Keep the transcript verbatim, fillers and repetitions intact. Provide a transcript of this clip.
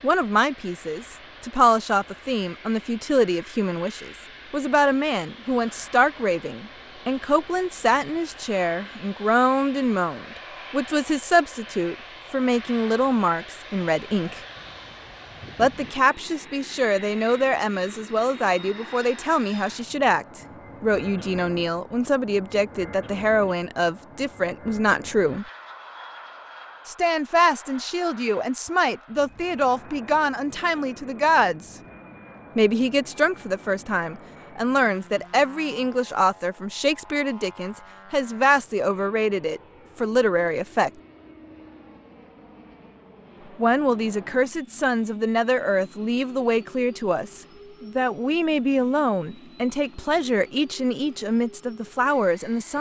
One of my pieces, to polish off a theme on the futility of human wishes, was about a man who went stark raving, and Copeland sat in his chair and groaned and moaned, which was his substitute for making little marks in red ink. Let the captious be sure they know their Emmas as well as I do before they tell me how she should act, wrote Eugene O'Neill when somebody objected that the heroine of Different was not true. Stand fast and shield you, and smite, though Theodulf be gone untimely to the gods. Maybe he gets drunk for the first time, and learns that every English author from Shakespeare to Dickens has vastly overrated it for literary effect. When will these accursed sons of the nether earth leave the way clear to us, that we may be alone, and take pleasure each in each amidst of the flowers and the sun?